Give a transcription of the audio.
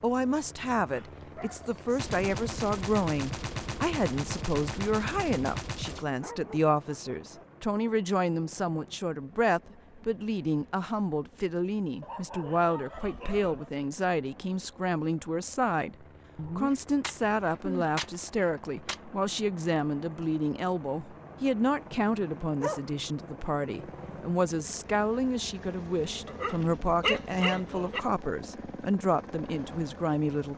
Oh, I must have it. It's the first I ever saw growing. I hadn't supposed we were high enough. She glanced at the officers. Tony rejoined them somewhat short of breath, but leading a humbled Fidolini. Mr. Wilder, quite pale with anxiety, came scrambling to her side. Constance sat up and laughed hysterically while she examined a bleeding elbow. He had not counted upon this addition to the party, and was as scowling as she could have wished. From her pocket a handful of coppers, and dropped them into his grimy little